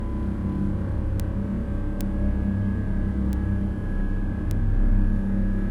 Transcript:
(no speech)